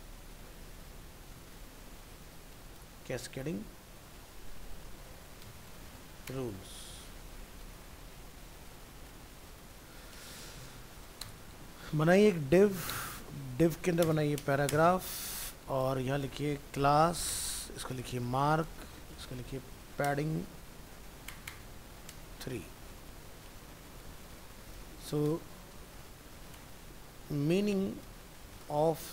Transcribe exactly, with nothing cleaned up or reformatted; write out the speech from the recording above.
cascading rules. बनाइए एक div, div के अंदर बनाइए पैराग्राफ और यहाँ लिखिए क्लास, इसको लिखिए मार्क, इसको लिखिए padding three. So meaning of